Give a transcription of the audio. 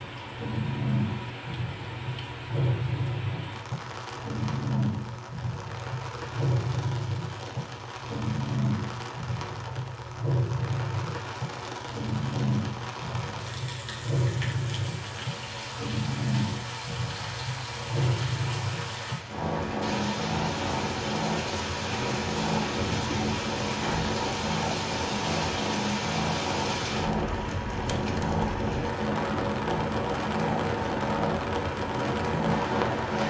(no speech)